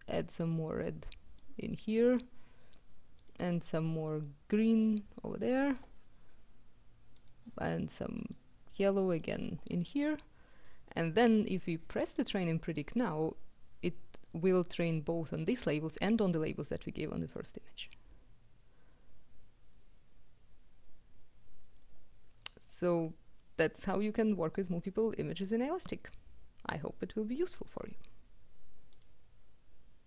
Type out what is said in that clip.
add some more red in here and some more green over there and some yellow again in here. And then if we press the train and predict now, it will train both on these labels and on the labels that we gave on the first image. So that's how you can work with multiple images in Elastic. I hope it will be useful for you.